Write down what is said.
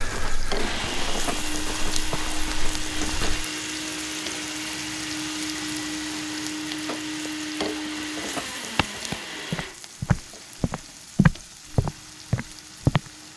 (no speech)